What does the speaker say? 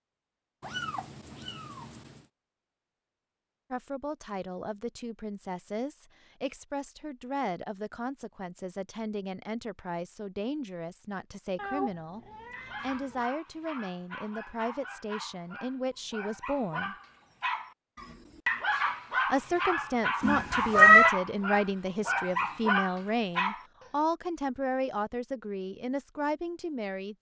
Preferable title of the two princesses, expressed her dread of the consequences attending an enterprise so dangerous, not to say criminal, and desired to remain in the private station in which she was born. A circumstance not to be omitted in writing the history of female reign, all contemporary authors agree in ascribing to Mary